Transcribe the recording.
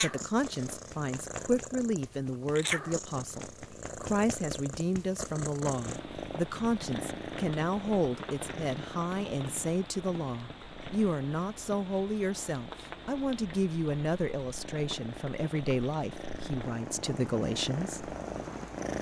But the conscience finds quick relief in the words of the apostle. Christ has redeemed us from the law. The conscience can now hold its head high and say to the law, "You are not so holy yourself." I want to give you another illustration from everyday life, he writes to the Galatians.